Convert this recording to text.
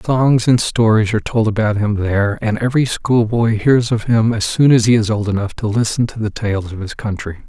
Songs and stories are told about him there, and every schoolboy hears of him as soon as he is old enough to listen to the tales of his country.